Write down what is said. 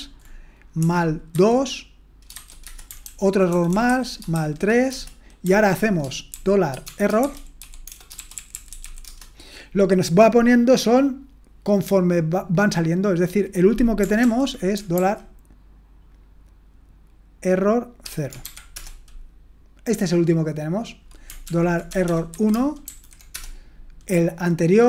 mal 2, otro error más, mal 3, y ahora hacemos $error. Lo que nos va poniendo son conforme van saliendo, es decir, el último que tenemos es $error 0. Este es el último que tenemos, $error 1, el anterior